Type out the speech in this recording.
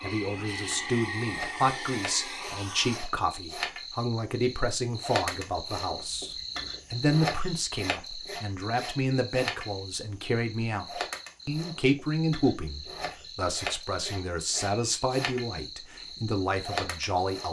Heavy odors of stewed meat, hot grease, and cheap coffee hung like a depressing fog about the house. And then the prince came up and wrapped me in the bedclothes and carried me out, capering and whooping, thus expressing their satisfied delight in the life of a jolly